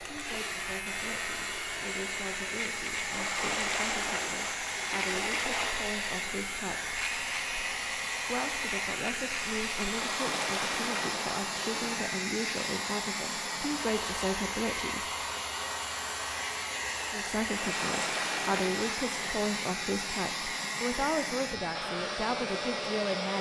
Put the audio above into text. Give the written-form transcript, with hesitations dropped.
responsibility of taking consequences are the weakest point of this part. Grasp the progressive means a limited opportunity for achieving the unusual inevitable. Great accessibility. Sensitiveness are the weakest point of this type. Without its orthodoxy, it dabbled a good deal in